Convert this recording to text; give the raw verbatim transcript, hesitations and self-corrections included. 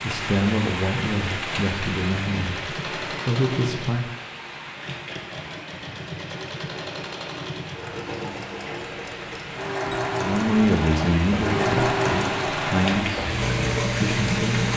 Espero uma lugar e a filha novamente. Eu vou para esse parque. Aleluia, dois mil e vinte e dois. Mas, deixa eu ver.